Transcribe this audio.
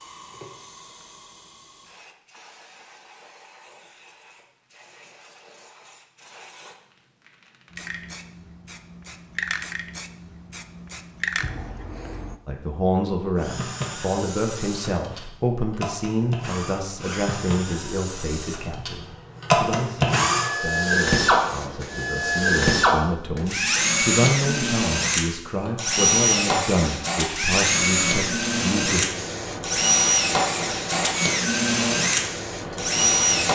Like the horns of a ram, Bondebeuf himself opened the scene by thus addressing his ill-fated captive. To thy servant, answered the Bercy in a sterner tone, to thine own house we ascribe whate'er I have done, which partially touched you